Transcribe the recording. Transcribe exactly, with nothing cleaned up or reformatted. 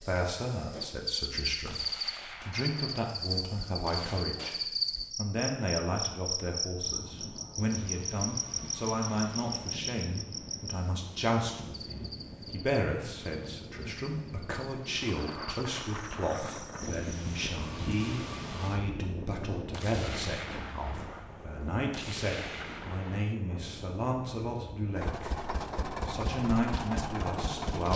"Fair sir," said Sir Tristram, "to drink of that water have I courage." And then they alighted off their horses, when he had done, so I mind not for shame but I must joust with him. "He beareth," said Sir Tristram, "a coloured shield close with cloth, wherein shall he and I do battle together," said King Arthur. "Fair knight," he said, "my name is Sir Launcelot du Lake. Such a knight met with us till our